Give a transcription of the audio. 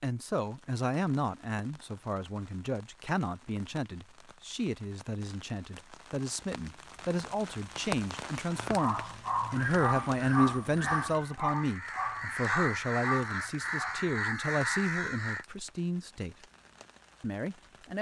And so, as I am not, and, so far as one can judge, cannot be enchanted, she it is that is enchanted, that is smitten, that is altered, changed, and transformed. In her have my enemies revenged themselves upon me, and for her shall I live in ceaseless tears until I see her in her pristine state. Mary?